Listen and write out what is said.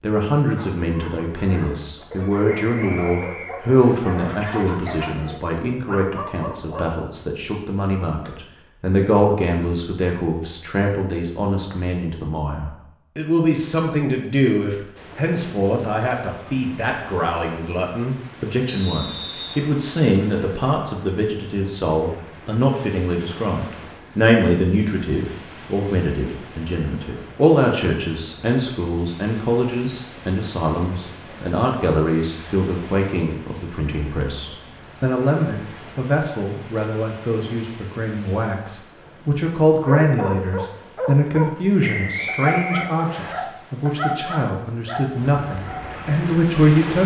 There are hundreds of men today penniless who were, during the war, hurled from their affluent positions by incorrect accounts of battles that shook the money market, and the gold gamblers with their hooves trampled these honest men into the mire. It will be something to do if henceforth I have to feed that growling glutton. Objection 1. It would seem that the parts of the vegetative soul are not fittingly described, namely the nutritive, augmentative, and generative. All our churches and schools and colleges and asylums and art galleries feel the quaking of the printing press. An alembic, a vessel rather like those used for graining wax, which are called granulators, and a confusion of strange objects of which the child understood nothing, and which were utensils